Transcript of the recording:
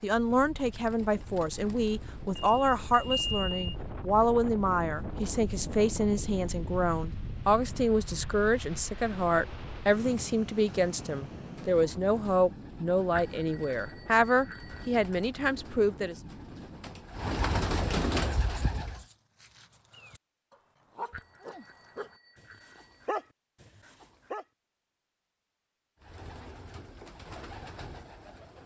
The unlearned take heaven by force, and we, with all our heartless learning, wallow in the mire." He sank his face in his hands and groaned. Augustine was discouraged and sick at heart. Everything seemed to be against him. There was no hope, no light anywhere. However, he had many times proved that his